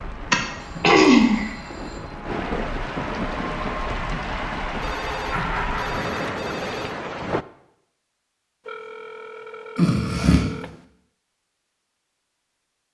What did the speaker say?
(no speech)